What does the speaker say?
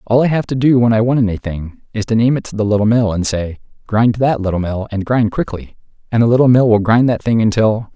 All I have to do when I want anything is to name it to the little mill and say, grind that, little mill, and grind quickly. And the little mill will grind that thing until